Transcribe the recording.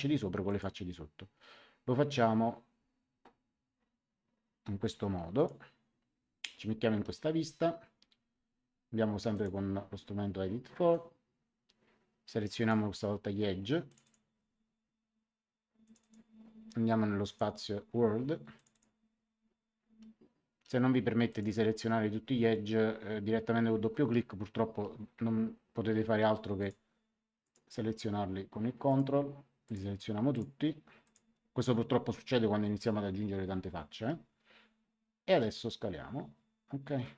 di sopra con le facce di sotto. Lo facciamo in questo modo, ci mettiamo in questa vista, andiamo sempre con lo strumento Edit 4, selezioniamo questa volta gli edge, andiamo nello spazio World. Se non vi permette di selezionare tutti gli edge direttamente con doppio clic, purtroppo non potete fare altro che selezionarli con il CTRL, li selezioniamo tutti. Questo purtroppo succede quando iniziamo ad aggiungere tante facce. E adesso scaliamo, ok?